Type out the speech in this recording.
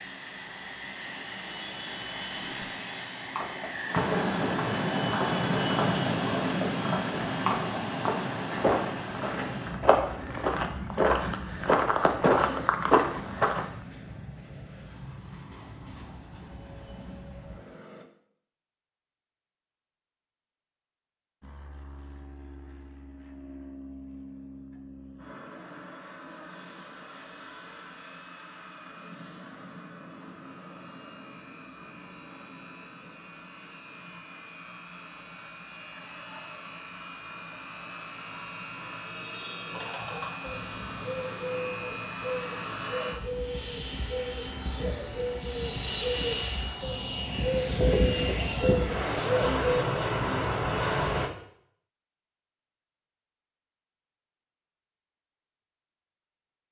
(no speech)